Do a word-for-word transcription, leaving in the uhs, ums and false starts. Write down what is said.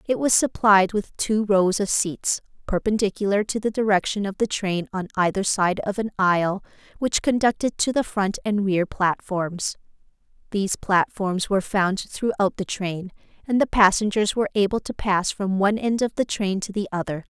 It was supplied with two rows of seats, perpendicular to the direction of the train on either side of an aisle, which conducted to the front and rear platforms. These platforms were found throughout the train, and the passengers were able to pass from one end of the train to the other.